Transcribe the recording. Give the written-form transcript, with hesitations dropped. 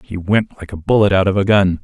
He went like a bullet out of a gun.